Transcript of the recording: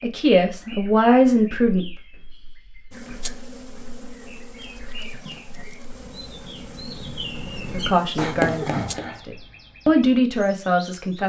Achaeus, a wise and prudent precaution regarding the distrusted. We owe a duty to ourselves as confessors